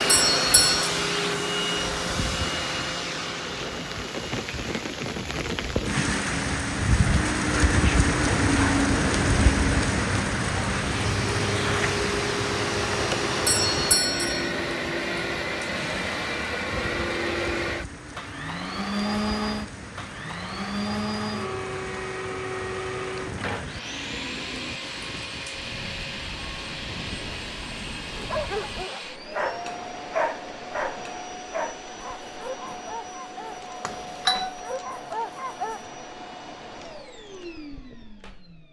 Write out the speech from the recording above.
(no speech)